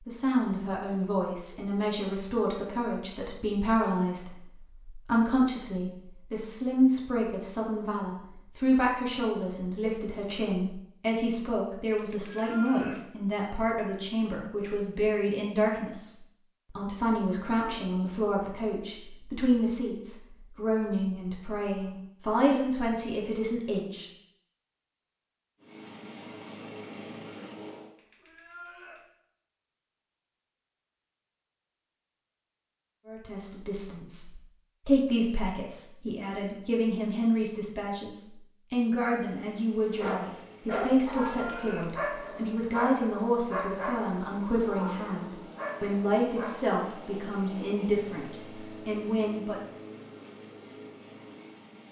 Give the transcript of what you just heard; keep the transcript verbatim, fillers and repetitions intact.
The sound of her own voice in a measure restored the courage that had been paralyzed. Unconsciously this slim sprig of Southern valor threw back her shoulders and lifted her chin. As he spoke there was a slight noise in that part of the chamber which was buried in darkness. Aunt Fanny was crouching on the floor of the coach, between the seats, groaning and praying. "Five and twenty if it is an inch." For a test of distance. "Take these packets," he added, giving him Henry's dispatches, "and guard them as you would your life." His face was set forward, and he was guiding the horses with a firm, unquivering hand. "When life itself becomes indifferent, and when but